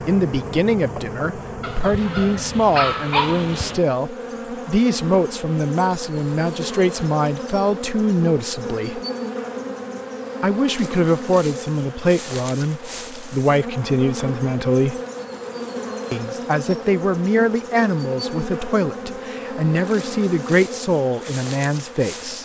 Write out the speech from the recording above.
In the beginning of dinner, the party being small and the room still, these motes from the masculine magistrate's mind fell to noticeably. "I wish we could have afforded some of the plate, Rawdon," the wife continued sentimentally. "As if they were merely animals with a toilet, and never see the great soul in a man's face."